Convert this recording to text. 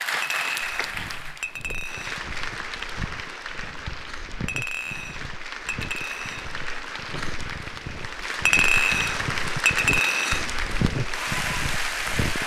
(no speech)